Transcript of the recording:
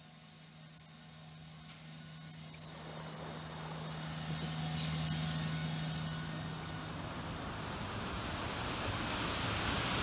(no speech)